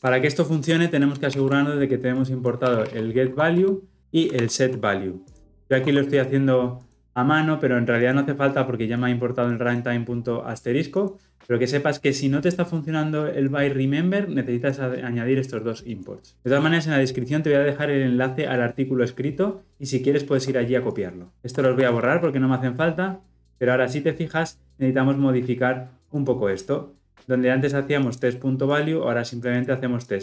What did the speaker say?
Para que esto funcione tenemos que asegurarnos de que tenemos importado el getValue y el setValue. Yo aquí lo estoy haciendo a mano, pero en realidad no hace falta porque ya me ha importado el runtime.asterisco. Pero que sepas que si no te está funcionando el byRemember, necesitas añadir estos dos imports. De todas maneras, en la descripción te voy a dejar el enlace al artículo escrito y si quieres puedes ir allí a copiarlo. Esto los voy a borrar porque no me hacen falta, pero ahora si te fijas necesitamos modificar un poco esto. Donde antes hacíamos test.value, ahora simplemente hacemos test.